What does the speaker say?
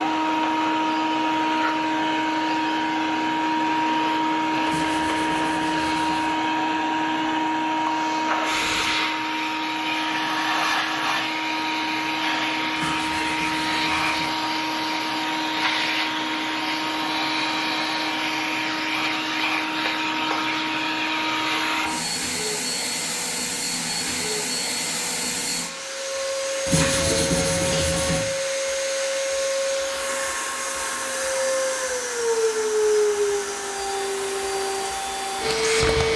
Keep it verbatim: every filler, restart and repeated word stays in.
(no speech)